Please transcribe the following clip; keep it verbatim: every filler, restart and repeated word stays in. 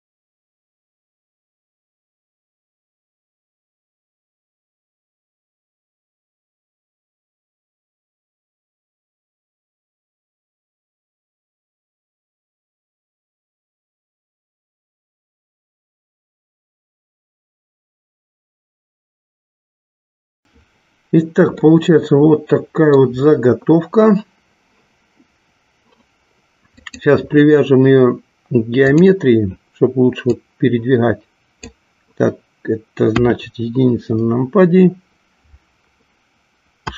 Итак, получается вот такая вот заготовка. Сейчас привяжем ее к геометрии, чтобы лучше вот передвигать. Так, это значит единица на нампаде.